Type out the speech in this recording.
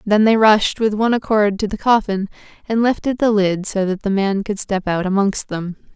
Then they rushed with one accord to the coffin and lifted the lid so that the man could step out amongst them.